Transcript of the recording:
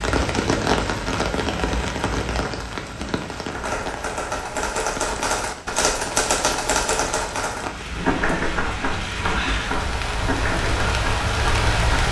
(no speech)